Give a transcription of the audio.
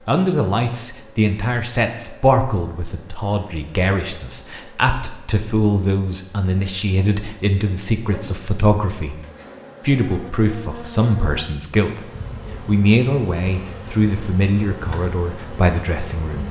Under the lights, the entire set sparkled with a tawdry garishness, apt to fool those uninitiated into the secrets of photography. Beautiful proof of some person's guilt. We made our way through the familiar corridor by the dressing room.